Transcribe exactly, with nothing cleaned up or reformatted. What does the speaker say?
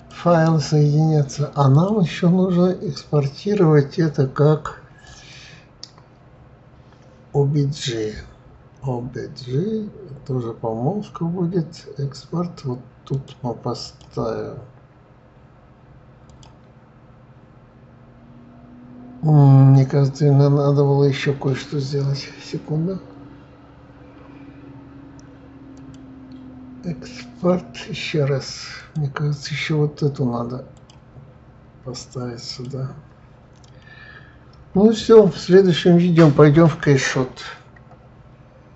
файл соединятся. А нам еще нужно экспортировать это как о би джи. о би джи, тоже помолвка будет, экспорт. Вот тут мы поставим. Мне кажется, мне надо было еще кое-что сделать. Секунду. Экспорт. Еще раз. Мне кажется, еще вот эту надо поставить сюда. Ну и все. В следующем видео пойдем в кейшот.